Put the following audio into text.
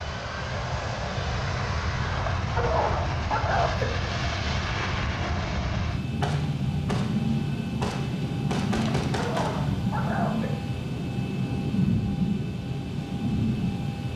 (no speech)